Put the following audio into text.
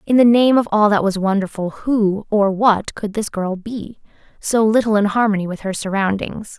In the name of all that was wonderful, who or what could this girl be, so little in harmony with her surroundings?